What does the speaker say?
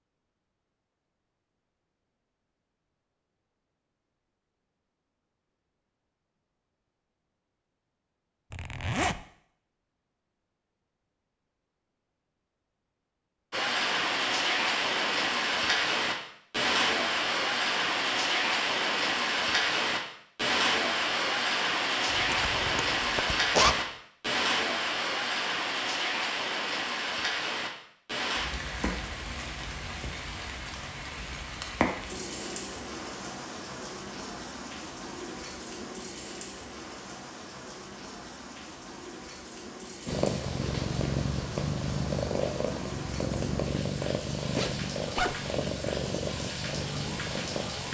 (no speech)